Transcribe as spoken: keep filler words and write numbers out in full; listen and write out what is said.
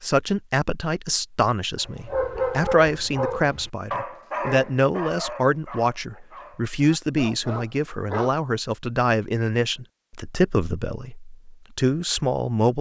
Such an appetite astonishes me, after I have seen the crab spider, that no less ardent watcher refuse the bees whom I give her and allow herself to die of inanition. At the tip of the belly, two small mobile